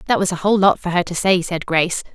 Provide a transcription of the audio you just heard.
That was a whole lot for her to say, said Grace.